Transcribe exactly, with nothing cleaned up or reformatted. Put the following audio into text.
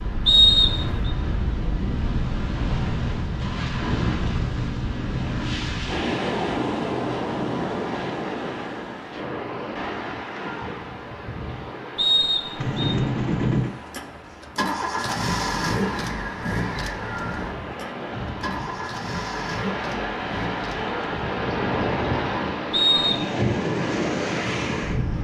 (no speech)